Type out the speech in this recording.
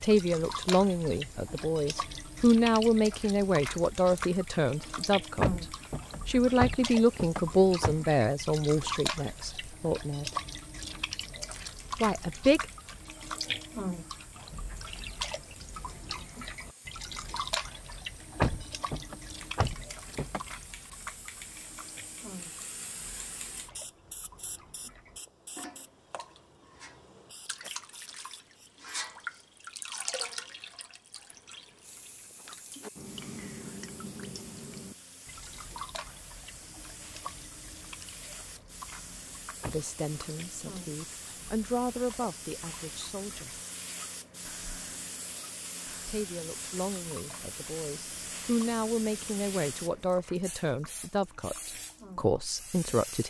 Tavia looked longingly at the boys, who now were making their way to what Dorothy had termed the Dovecot. She would likely be looking for bulls and bears on Wall Street next, thought Ned. Why, a big... This Denton, said he, and rather above the average soldier. Tavia looked longingly at the boys, who now were making their way to what Dorothy had termed the Dovecot. Of course, interrupted